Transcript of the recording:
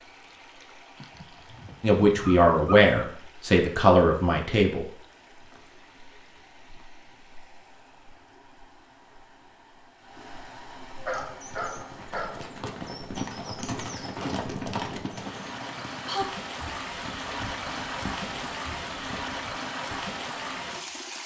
of which we are aware, say the color of my table.